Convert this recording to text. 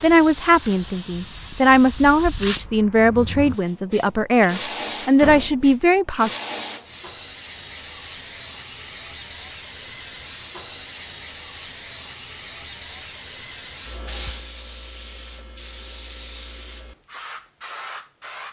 Then I was happy in thinking that I must now have reached the invariable trade winds of the upper air, and that I should be very possible